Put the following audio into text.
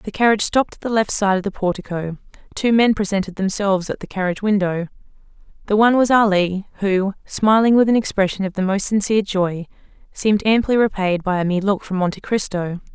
The carriage stopped at the left side of the portico. 2 men presented themselves at the carriage window. The one was Ali, who, smiling with an expression of the most sincere joy, seemed amply repaid by a mere look from Monte Cristo.